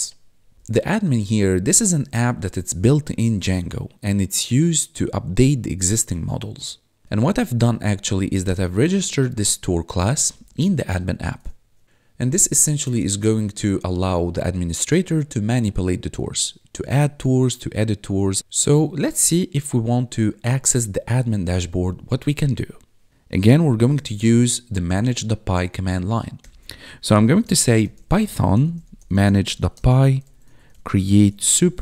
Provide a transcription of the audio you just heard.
The admin here, this is an app that it's built in Django and it's used to update the existing models. And what I've done actually is that I've registered this store class in the admin app. And this essentially is going to allow the administrator to manipulate the tours, to add tours, to edit tours. So let's see if we want to access the admin dashboard, what we can do. Again, we're going to use the manage.py command line. So I'm going to say Python manage.py create super